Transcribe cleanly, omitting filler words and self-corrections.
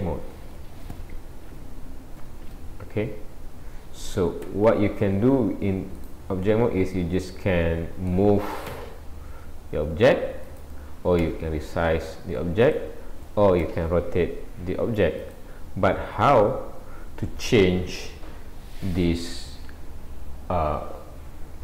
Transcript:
mode. Okay, so what you can do in object mode is you just can move the object, or you can resize the object, or you can rotate the object. But how to change this